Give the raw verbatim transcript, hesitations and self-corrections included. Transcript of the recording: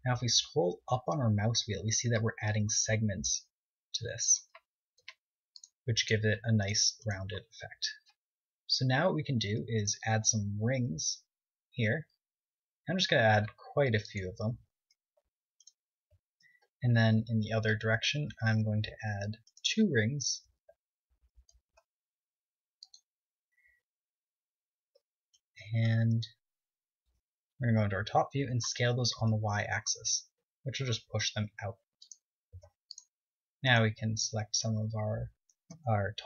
Now if we scroll up on our mouse wheel, we see that we're adding segments to this, which give it a nice rounded effect. So now what we can do is add some rings here. I'm just going to add quite a few of them. And then in the other direction, I'm going to add two rings. And we're going to go into our top view and scale those on the y-axis, which will just push them out. Now we can select some of our, our